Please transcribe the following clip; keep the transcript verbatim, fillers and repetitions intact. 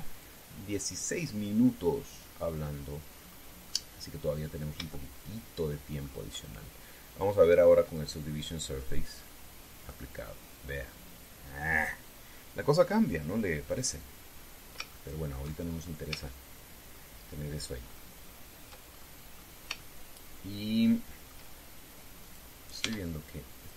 dieciséis minutos hablando, así que todavía tenemos un poquitito de tiempo adicional. Vamos a ver ahora con el Subdivision Surface aplicado. Vea, ah, la cosa cambia, ¿no le parece? Pero bueno, ahorita no nos interesa tener eso ahí. Y estoy viendo que